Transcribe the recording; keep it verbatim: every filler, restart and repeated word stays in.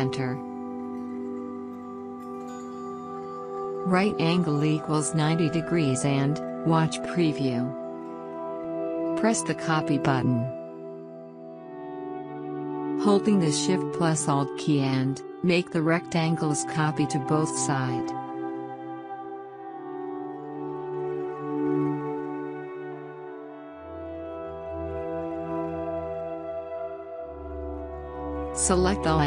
Enter. Right angle equals ninety degrees and watch preview. Press the copy button. Holding the Shift plus Alt key and make the rectangles copy to both sides. Select all